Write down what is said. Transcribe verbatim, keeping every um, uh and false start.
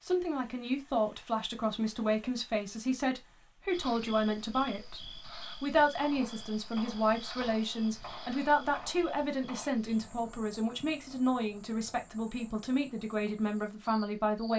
Something like a new thought flashed across Mister Wakem's face as he said, "Who told you I meant to buy it?" Without any assistance from his wife's relations, and without that too evident descent into pauperism which makes it annoying to respectable people to meet the degraded member of the family by the